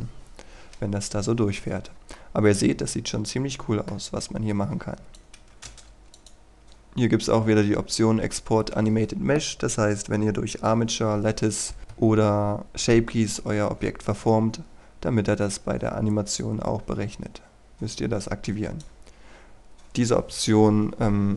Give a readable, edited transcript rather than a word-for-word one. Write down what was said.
wenn das da so durchfährt. Aber ihr seht, das sieht schon ziemlich cool aus, was man hier machen kann. Hier gibt es auch wieder die Option Export Animated Mesh, das heißt, wenn ihr durch Armature, Lattice oder Shapekeys euer Objekt verformt, damit er das bei der Animation auch berechnet, müsst ihr das aktivieren. Diese Option